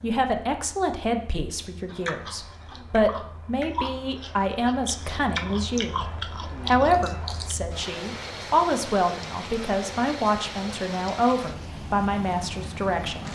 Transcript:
You have an excellent headpiece for your years, but maybe I am as cunning as you. However, said she, all is well now, because my watchments are now over by my master's direction.